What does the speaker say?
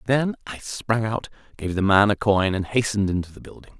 Then I sprang out, gave the man a coin, and hastened into the building.